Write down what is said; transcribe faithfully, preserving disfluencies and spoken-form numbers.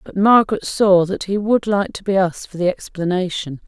but Margaret saw that he would like to be asked for the explanation.